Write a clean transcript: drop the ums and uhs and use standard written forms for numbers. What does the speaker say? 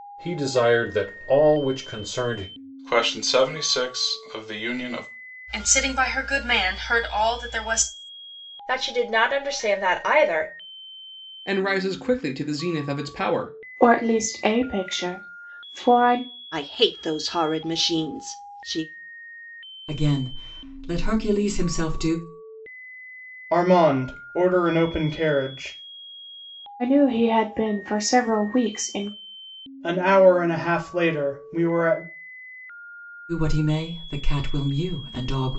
He desired that all which concerned Question 76 of the Union of And sitting by her good man, heard all that there was That she did not understand that either, and rises quickly to the zenith of its power. Or at least a picture, for I hate those horrid machines. Again, let Hercules himself do. Armand, order an open carriage. I knew he had been for several weeks in. An hour and a half later, we were at. Do what he may, the cat will mew and dog